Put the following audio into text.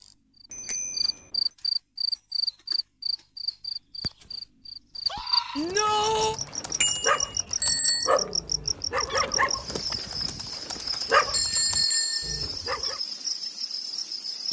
No!